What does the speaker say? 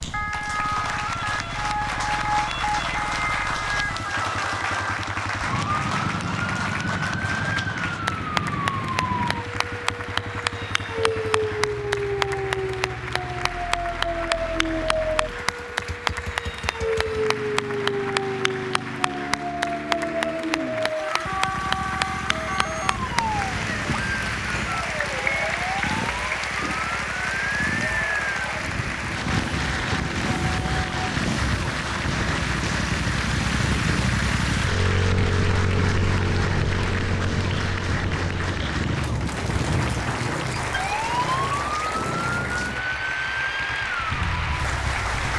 (no speech)